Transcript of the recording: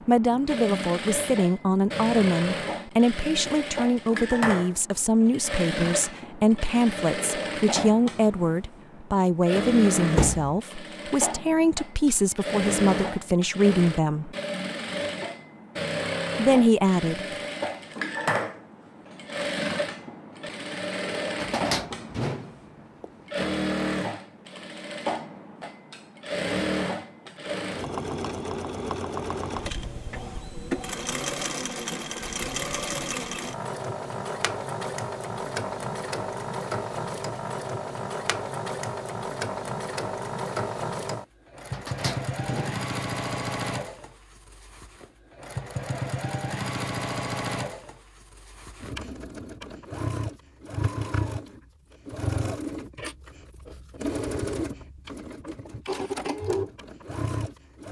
Madame de Villefort was sitting on an ottoman and impatiently turning over the leaves of some newspapers and pamphlets which young Edward, by way of amusing himself, was tearing to pieces before his mother could finish reading them. Then he added,